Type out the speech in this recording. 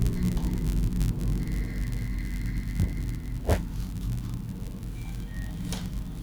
(no speech)